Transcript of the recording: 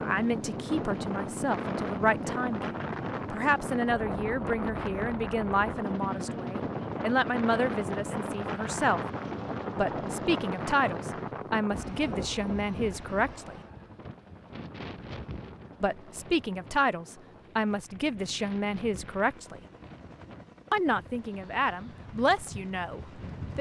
I meant to keep her to myself until the right time came. Perhaps in another year bring her here and begin life in a modest way, and let my mother visit us and see for herself. But speaking of titles, I must give this young man his correctly. I'm not thinking of Adam. Bless you, no.